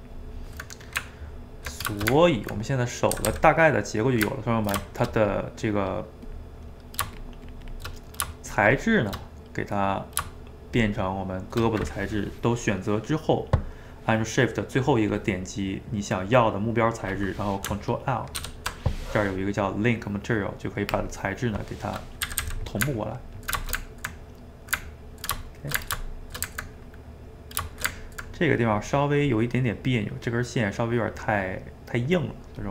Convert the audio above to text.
所以我们现在手的大概的结构就有了，朋友们，它的这个材质呢，给它变成我们胳膊的材质，都选择之后，按住 Shift 最后一个点击你想要的目标材质，然后 Ctrl L， 这儿有一个叫 Link Material， 就可以把材质呢给它同步过来。这个地方稍微有一点点别扭，这根线稍微有点太硬了，所以说